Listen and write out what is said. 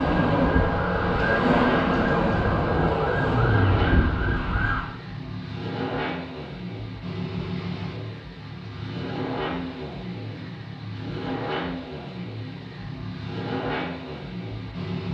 (no speech)